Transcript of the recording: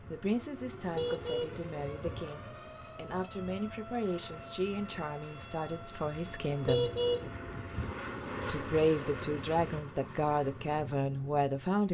The princess this time consented to marry the king, and after many preparations she and Charming started for his kingdom, to brave the two dragons that guard the cavern where the fountain